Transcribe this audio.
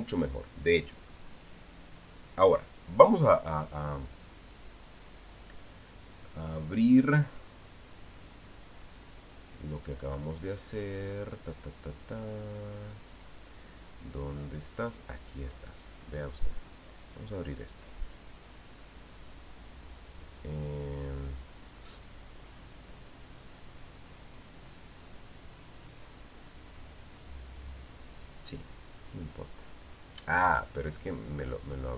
mucho mejor, de hecho. Ahora, vamos a abrir lo que acabamos de hacer. ¿Dónde estás? Aquí estás. Vea usted. Vamos a abrir esto. Sí, no importa. Ah, pero es que me lo